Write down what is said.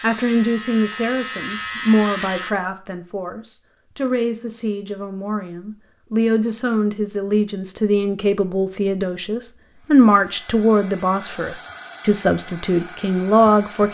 after inducing the Saracens, more by craft than force, to raise the siege of Amorium, Leo disowned his allegiance to the incapable Theodosius and marched toward the Bosphorus to substitute King Log for